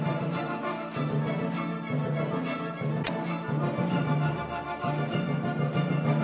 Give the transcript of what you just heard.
(no speech)